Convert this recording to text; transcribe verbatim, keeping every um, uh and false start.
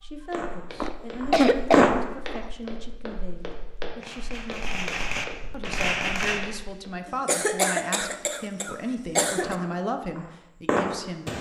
She felt this, and understood the sort of affection which it conveyed, but she said nothing. Well, she said, I'm very useful to my father, for when I ask him for anything or tell him I love him, it gives him